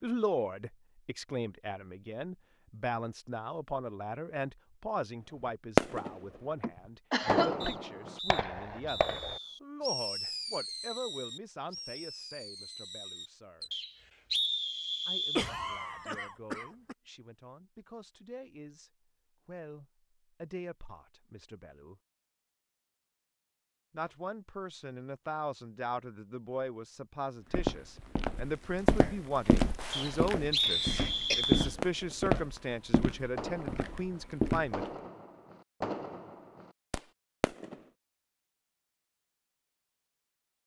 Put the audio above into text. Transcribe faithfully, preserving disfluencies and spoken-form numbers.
"Lord!" exclaimed Adam again, balanced now upon a ladder and pausing to wipe his brow with one hand and the picture swinging in the other. "Lord, whatever will Miss Anthea say, Mister Bellew, sir?" "I am glad you are going," she went on, "because today is, well, a day apart, Mister Bellew." Not one person in a thousand doubted that the boy was supposititious, and the prince would be wanting, to his own interests, if the suspicious circumstances which had attended the Queen's confinement